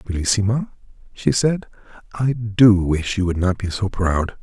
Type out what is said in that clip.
"Bellissima," she said, "I do wish you would not be so proud.